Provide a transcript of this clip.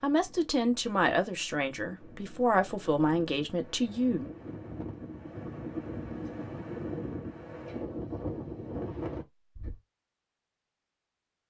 I must attend to my other stranger before I fulfill my engagement to you.